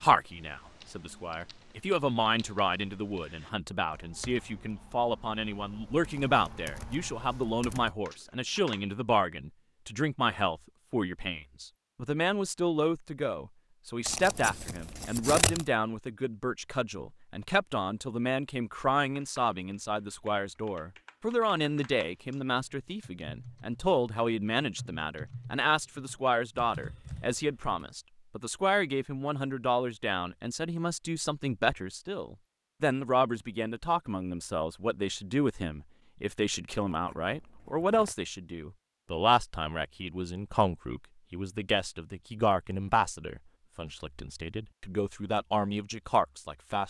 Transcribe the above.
"Hark ye now," said the squire. "If you have a mind to ride into the wood and hunt about and see if you can fall upon anyone lurking about there, you shall have the loan of my horse, and a shilling into the bargain, to drink my health for your pains." But the man was still loath to go, so he stepped after him and rubbed him down with a good birch cudgel, and kept on till the man came crying and sobbing inside the squire's door. Further on in the day came the master thief again, and told how he had managed the matter, and asked for the squire's daughter, as he had promised. But the squire gave him $100 down, and said he must do something better still. Then the robbers began to talk among themselves what they should do with him, if they should kill him outright, or what else they should do. The last time Rakheed was in Konkrook, he was the guest of the Keegarkan ambassador, von Schlichten stated, could go through that army of Jakarks like fast